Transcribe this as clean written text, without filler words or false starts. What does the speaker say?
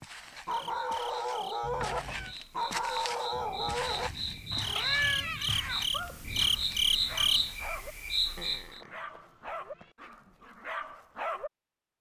(no speech)